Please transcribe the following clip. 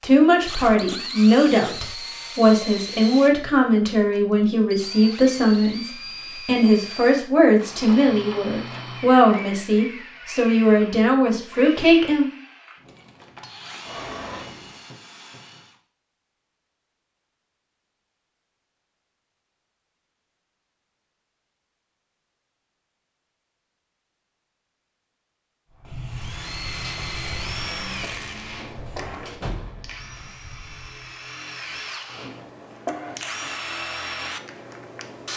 Too much party, no doubt, was his inward commentary when he received the summons, and his first words to Milly were, "Well, Missy, so you are down with fruitcake and..."